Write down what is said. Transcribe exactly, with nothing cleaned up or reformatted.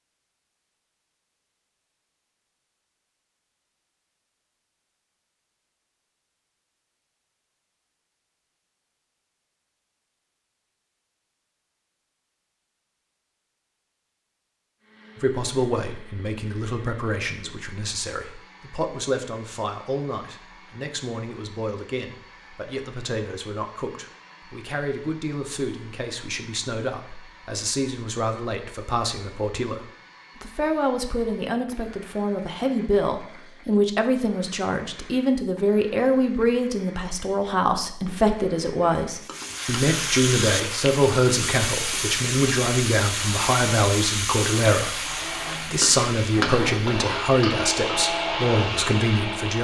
Every possible way in making the little preparations which were necessary. The pot was left on fire all night, and next morning it was boiled again, but yet the potatoes were not cooked. We carried a good deal of food in case we should be snowed up, as the season was rather late for passing the Portillo. The farewell was put in the unexpected form of a heavy bill, in which everything was charged, even to the very air we breathed in the pastoral house, infected as it was. We met during the day several herds of cattle, which men were driving down from the higher valleys in Cordillera. This sign of the approaching winter hurried our steps, nor was convenient for geography.